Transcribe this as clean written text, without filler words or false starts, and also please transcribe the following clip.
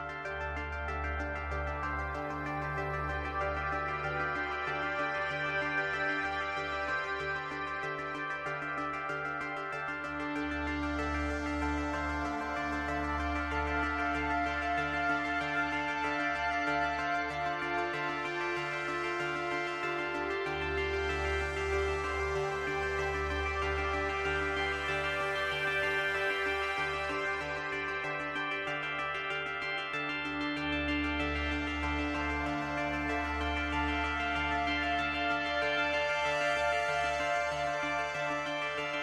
(no speech)